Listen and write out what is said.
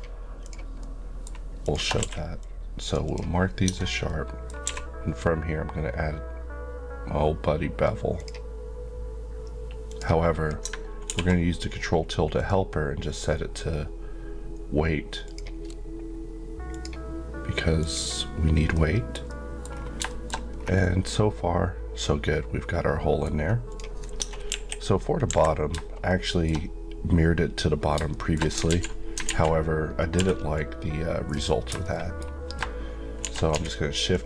will show that. So we'll mark these as sharp, and from here I'm going to add my old buddy bevel. However, we're going to use the Control tilde helper and just set it to weight, because we need weight. And so far so good. We've got our hole in there. So for the bottom, I actually mirrored it to the bottom previously. However, I didn't like the result of that. So I'm just going to Shift